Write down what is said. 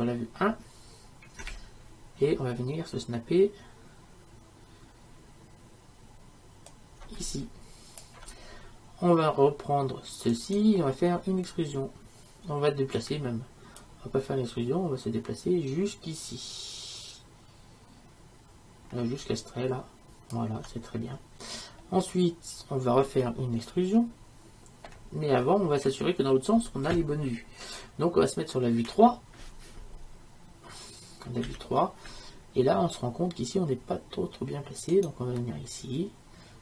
dans la vue 1. Et on va venir se snapper ici. On va reprendre ceci, on va faire une extrusion. On va déplacer même. On va pas faire l'extrusion, on va se déplacer jusqu'ici. Jusqu'à ce trait là. Voilà, c'est très bien. Ensuite, on va refaire une extrusion. Mais avant, on va s'assurer que dans l'autre sens, on a les bonnes vues. Donc, on va se mettre sur la vue 3. La vue 3. Et là, on se rend compte qu'ici, on n'est pas trop bien placé. Donc, on va venir ici.